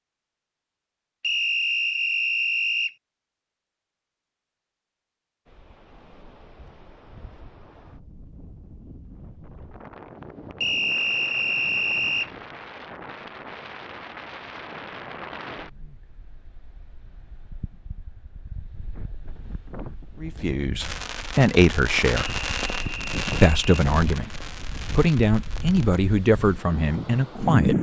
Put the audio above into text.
Refused and ate her share. Best of an argument, putting down anybody who differed from him in a quiet